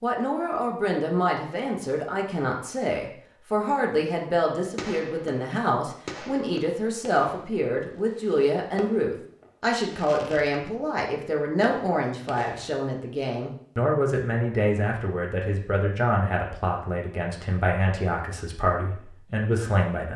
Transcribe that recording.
What Nora or Brenda might have answered, I cannot say, for hardly had Belle disappeared within the house when Edith herself appeared with Julia and Ruth. I should call it very impolite if there were no orange flags shown at the game. Nor was it many days afterward that his brother John had a plot laid against him by Antiochus's party, and was slain by them.